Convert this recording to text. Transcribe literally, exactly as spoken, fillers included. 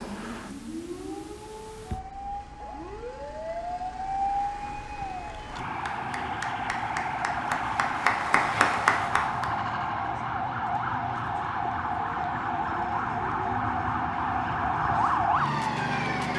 (no speech)